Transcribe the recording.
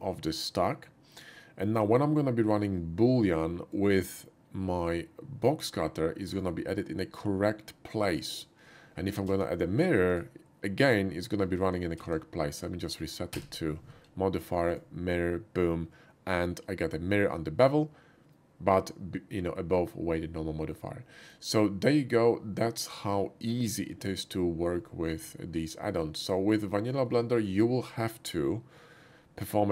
of this stack. And now when I'm going to be running Boolean with my box cutter, is going to be added in a correct place. And if I'm going to add a mirror, again, it's going to be running in the correct place. Let me just reset it to modifier, mirror, boom, and I get a mirror on the bevel, but above weighted normal modifier. So there you go. That's how easy it is to work with these add-ons. So with Vanilla Blender, you will have to perform